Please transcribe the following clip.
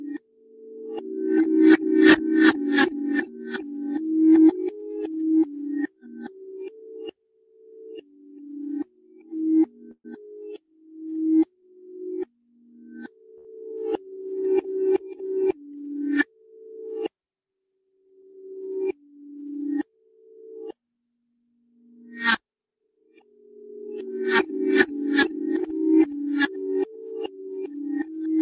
(no speech)